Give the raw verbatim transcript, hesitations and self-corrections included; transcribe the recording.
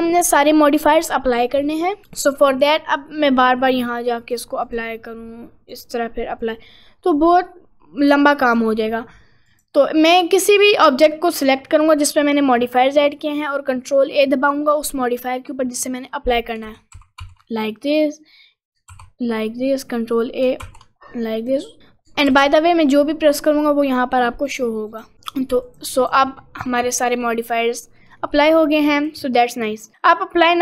हमने सारे modifiers apply करने हैं। सो फॉर दैट अब मैं बार बार यहाँ जाके इसको अप्लाई करूँ, इस तरह फिर अप्लाई, तो बहुत लंबा काम हो जाएगा। तो मैं किसी भी ऑब्जेक्ट को सिलेक्ट करूँगा जिसमें मैंने मॉडिफायर्स ऐड किए हैं और कंट्रोल ए दबाऊँगा उस मॉडिफायर के ऊपर जिससे मैंने अप्लाई करना है, like this like this control A like this, and by the way मैं जो भी प्रेस करूँगा वो यहाँ पर आपको शो होगा। तो सो अब हमारे सारे मॉडिफायर्स अप्लाई हो गए हैं। So that's nice. आप अप्लाई